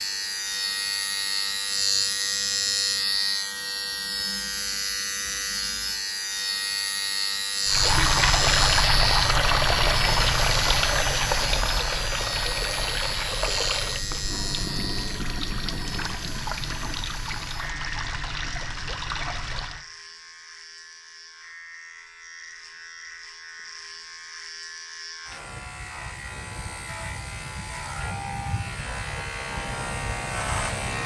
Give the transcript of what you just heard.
(no speech)